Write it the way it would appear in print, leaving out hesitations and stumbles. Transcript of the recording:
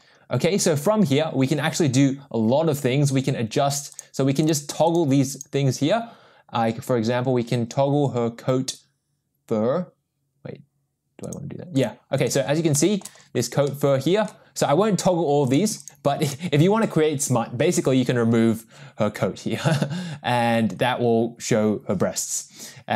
Okay, so from here, we can actually do a lot of things. We can adjust, so we can just toggle these things here. Like for example, we can toggle her coat fur. Wait, do I want to do that? Yeah, okay, so as you can see, this coat fur here. So I won't toggle all of these, but if you want to create smut, basically you can remove her coat here and that will show her breasts.